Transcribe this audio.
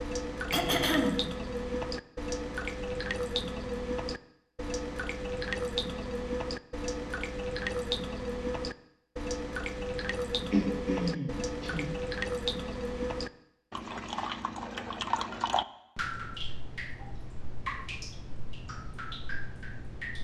(no speech)